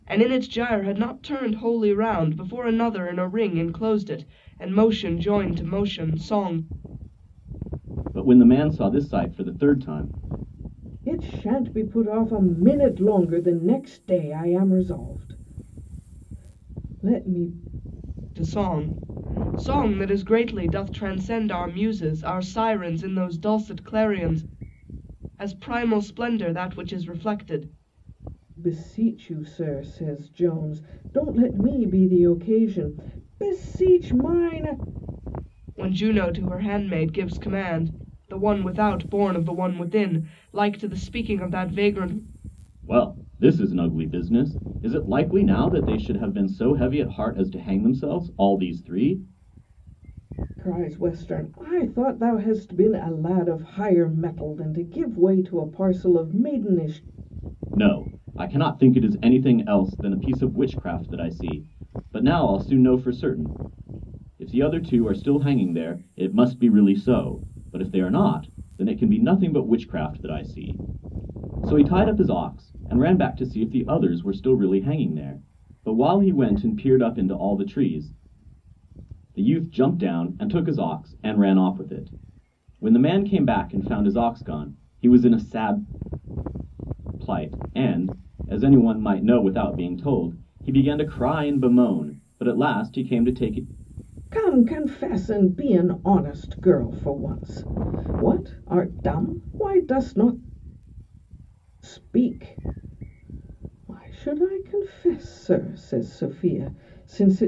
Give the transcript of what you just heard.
and in its gyre had not turned wholly round before another in a ring enclosed it, and motion joined to motion, song. But when the man saw this sight for the third time, "It shan't be put off a minute longer than next day, I am resolved. Let me," to song that as greatly doth transcend our muses, our sirens in those dulcet clarions, as primal splendor that which is reflected. "Beseech you, sir," says Jones, "don't let me be the occasion. Beseech mine," when Juno to her handmaid gives command, the one without born of the one within, like to the speaking of that vagrant. "Well, this is an ugly business. Is it likely now that they should have been so heavy at heart as to hang themselves, all these three?" Cries Western, "I thought thou hadst been a lad of higher mettle than to give way to a parcel of maidenish." "No, I cannot think it is anything else than a piece of witchcraft that I see. But now I'll soon know for certain. If the other two are still hanging there, it must be really so. But if they are not, then it can be nothing but witchcraft that I see." So he tied up his ox, and ran back to see if the others were still really hanging there. But while he went and peered up into all the trees, the youth jumped down and took his ox and ran off with it. When the man came back and found his ox gone, he was in a sad plight, and, as anyone might know without being told, he began to cry and bemoan, but at last he came to take it. "Come, confess, and be an honest girl for once. What, art dumb? Why dost not speak?" "Why should I confess, sir?" says Sophia, "since it